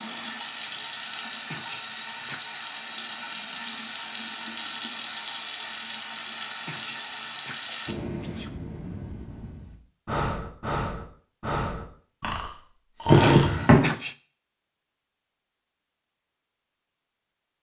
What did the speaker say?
(no speech)